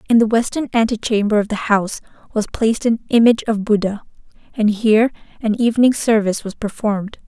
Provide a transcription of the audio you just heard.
In the western antechamber of the house was placed an image of Buddha, and here an evening service was performed.